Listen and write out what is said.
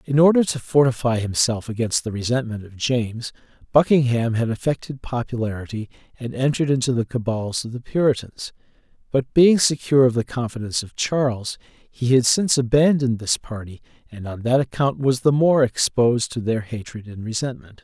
In order to fortify himself against the resentment of James, Buckingham had affected popularity and entered into the cabals of the Puritans. But being secure of the confidence of Charles, he had since abandoned this party, and on that account was the more exposed to their hatred and resentment.